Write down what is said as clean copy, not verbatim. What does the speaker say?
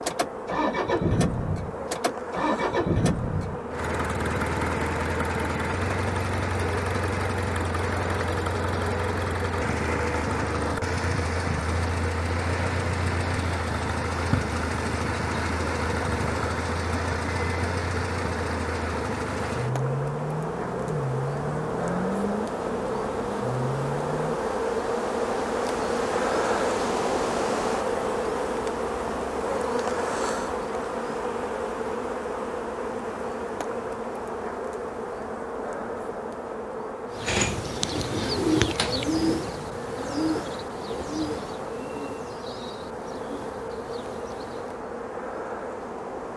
(no speech)